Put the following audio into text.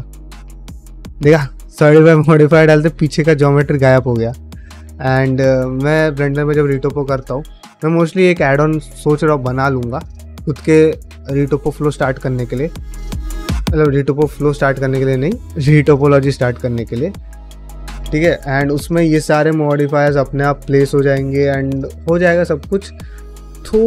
देखा 75 मॉडिफायर डालते पीछे का ज्योमेट्री गायब हो गया। एंड मैं ब्लेंडर में जब रीटोपो करता हूँ, मैं मोस्टली एक एड ऑन सोच रहा हूँ बना लूँगा खुद के रीटोपो फ्लो स्टार्ट करने के लिए, मतलब रीटोपो फ्लो स्टार्ट करने के लिए नहीं, रीटोपोलॉजी स्टार्ट करने के लिए, ठीक है। एंड उसमें ये सारे मॉडिफायर्स अपने आप प्लेस हो जाएंगे एंड हो जाएगा सब कुछ।